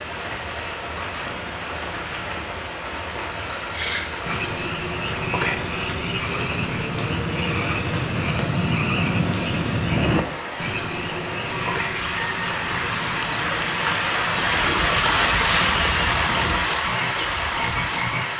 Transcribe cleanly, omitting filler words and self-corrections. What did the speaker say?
Okay. Okay.